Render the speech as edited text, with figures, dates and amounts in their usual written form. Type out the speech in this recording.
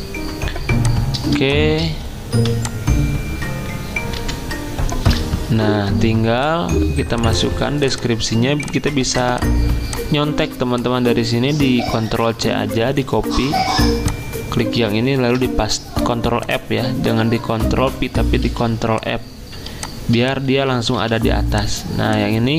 Oke. Nah, tinggal kita masukkan deskripsinya. Kita bisa nyontek teman-teman dari sini, di Ctrl C aja, di copy, klik yang ini lalu di paste, Ctrl F ya, jangan di Ctrl V tapi di Ctrl F biar dia langsung ada di atas. Nah, yang ini